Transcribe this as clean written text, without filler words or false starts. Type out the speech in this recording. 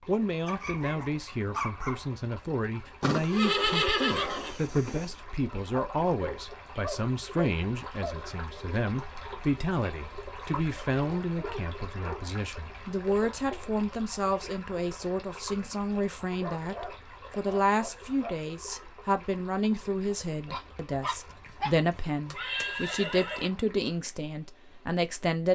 One may often nowadays hear from persons in authority the naive complaint that the best peoples are always, by some strange, as it seems to them, fatality, to be found in the camp of the opposition. The words had formed themselves into a sort of sing-song refrain that, for the last few days, had been running through his head. A desk, then a pen, which he dipped into the inkstand and extended